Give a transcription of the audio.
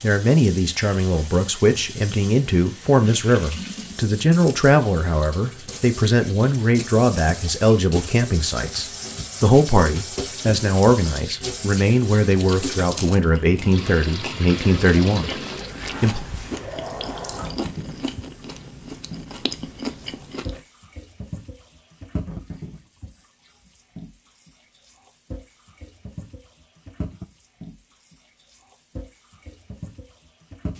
There are many of these charming little brooks which, emptying into, form this river. To the general traveler, however, they present one great drawback as eligible camping sites. The whole party, as now organized, remained where they were throughout the winter of 1830 and 1831.